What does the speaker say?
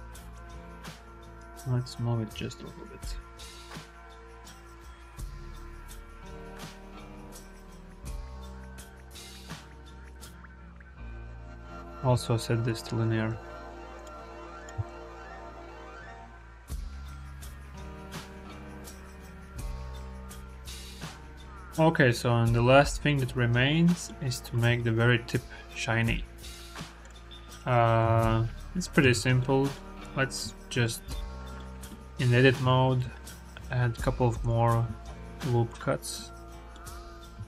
Let's move it just a little bit. Also set this to linear. Okay, so and the last thing that remains is to make the very tip shiny. It's pretty simple. Let's just in edit mode add a couple of more loop cuts.